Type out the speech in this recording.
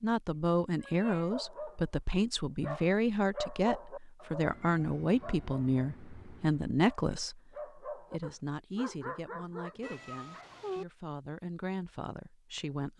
Not the bow and arrows, but the paints will be very hard to get, for there are no white people near. And the necklace, it is not easy to get one like it again. Your father and grandfather, she went